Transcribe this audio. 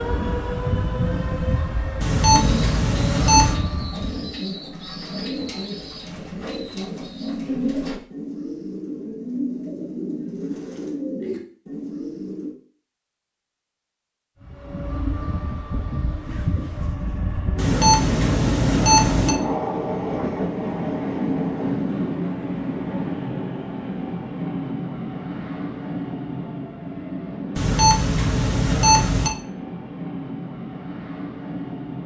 (no speech)